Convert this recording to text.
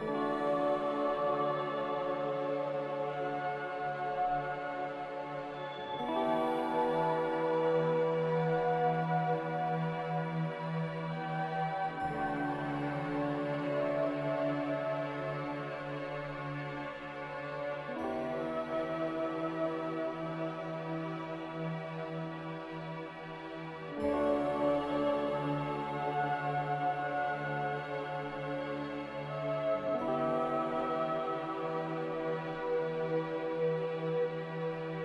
(no speech)